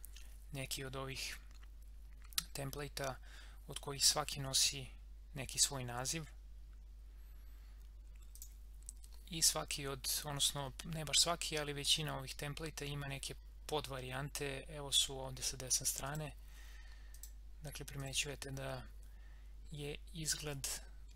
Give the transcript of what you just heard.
neki od ovih templata od kojih svaki nosi neki svoj naziv i svaki odnosno ne baš svaki, ali većina ovih templata ima neke podvarijante. Evo su ovdje sa desne strane. Dakle, primećujete da je izgled